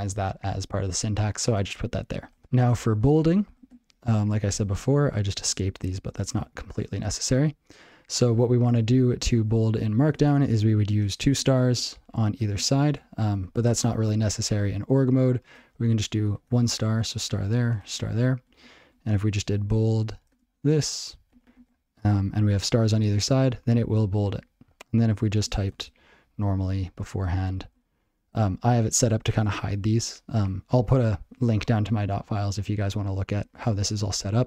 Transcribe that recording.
that as part of the syntax, so I just put that there. Now for bolding, like I said before, I just escaped these, but that's not completely necessary. So what we want to do to bold in Markdown is we would use 2 stars on either side, but that's not really necessary in org mode. We can just do 1 star, so star there, and if we just did bold this, and we have stars on either side, then it will bold it. And then if we just typed normally beforehand, I have it set up to kind of hide these. I'll put a link down to my .files if you guys want to look at how this is all set up.